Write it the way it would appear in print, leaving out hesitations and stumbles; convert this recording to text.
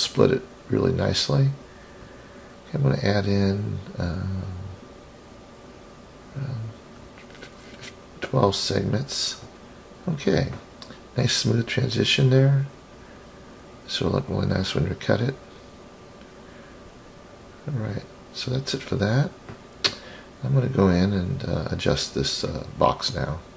split it really nicely. I'm going to add in 12 segments. Okay, nice smooth transition there. This will look really nice when you cut it. Alright, so that's it for that. I'm going to go in and adjust this box now.